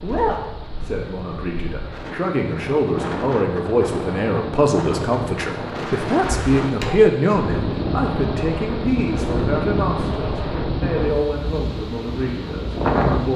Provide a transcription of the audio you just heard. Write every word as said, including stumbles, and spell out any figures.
Well, said Monna Brigida, shrugging her shoulders and lowering her voice with an air of puzzled discomfiture. If that's being a Piagnone, I've been taking these from Paternoster's. They all went home to Monna Brigida's.